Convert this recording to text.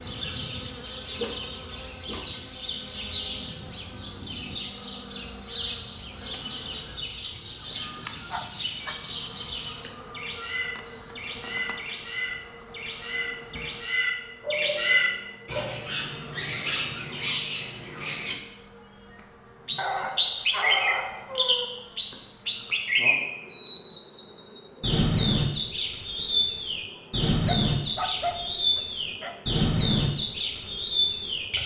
(no speech)